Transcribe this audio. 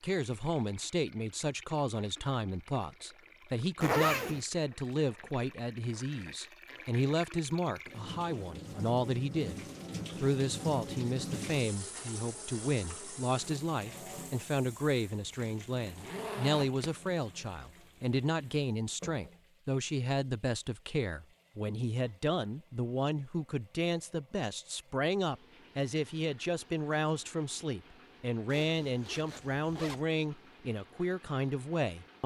Cares of home and state made such calls on his time and thoughts that he could not be said to live quite at his ease, and he left his mark, a high one, on all that he did. Through this fault he missed the fame he hoped to win, lost his life, and found a grave in a strange land. Nellie was a frail child, and did not gain in strength, though she had the best of care. When he had done, the one who could dance the best sprang up, as if he had just been roused from sleep, and ran and jumped round the ring in a queer kind of way.